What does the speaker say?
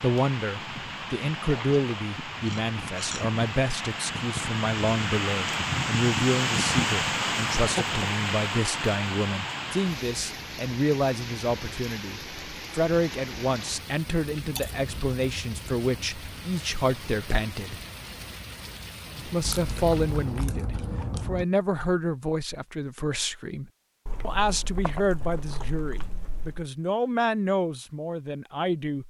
The wonder, the incredulity you manifest are my best excuse for my long delay in revealing the secret entrusted to me by this dying woman. Seeing this and realizing his opportunity, Frederick at once entered into the explanations for which each heart there panted. Must have fallen when needed, for I never heard her voice after the first scream. I'll ask to be heard by this jury, because no man knows more than I do